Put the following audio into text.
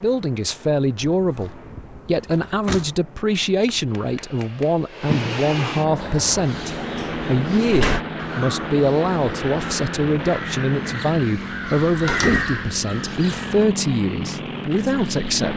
building is fairly durable, yet an average depreciation rate of 1.5% a year must be allowed to offset a reduction in its value of over 50% in 30 years, without exception.